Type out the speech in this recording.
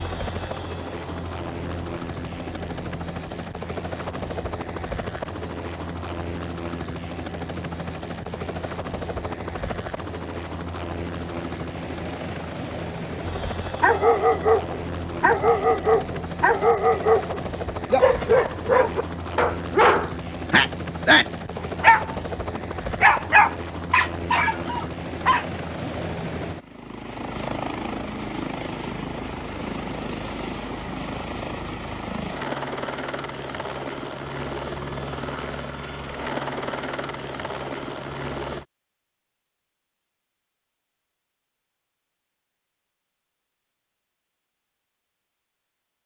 (no speech)